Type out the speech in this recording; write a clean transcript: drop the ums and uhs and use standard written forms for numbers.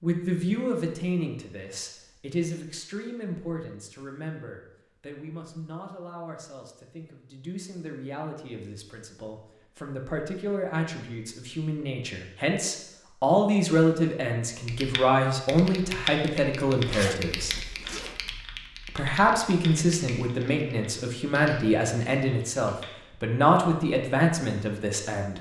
With the view of attaining to this, it is of extreme importance to remember that we must not allow ourselves to think of deducing the reality of this principle from the particular attributes of human nature. Hence, all these relative ends can give rise only to hypothetical imperatives. Perhaps be consistent with the maintenance of humanity as an end in itself, but not with the advancement of this end.